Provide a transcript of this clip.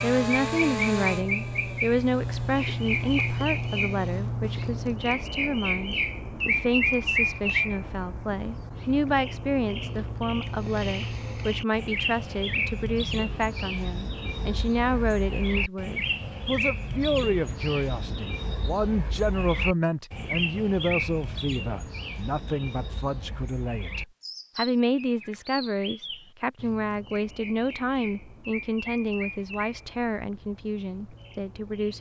There was nothing in the handwriting, there was no expression in any part of the letter which could suggest to her mind the faintest suspicion of foul play. She knew by experience the form of letter which might be trusted to produce an effect on him, and she now wrote it in these words: "Was a fury of curiosity, one general ferment and universal fever. Nothing but fudge could allay it." Having made these discoveries, Captain Wragge wasted no time in contending with his wife's terror and confusion, to produce